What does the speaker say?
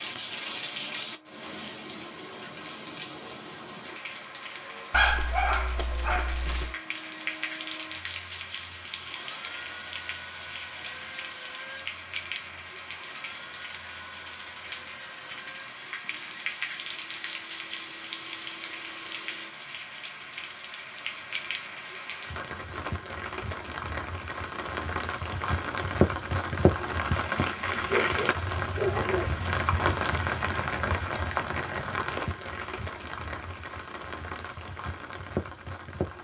(no speech)